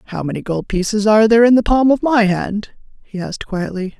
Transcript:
"How many gold pieces are there in the palm of my hand?" he asked quietly.